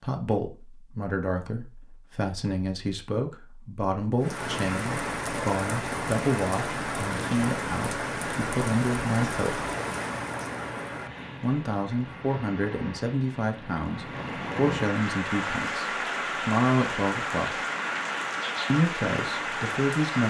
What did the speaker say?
"Pot bolt," muttered Arthur, fastening as he spoke. "Bottom bolt, chain, bar, double lock, and key out to put under my coat. 1,475 pounds, 4 shillings and 2 pence. Tomorrow at 12 o'clock. In your price, before these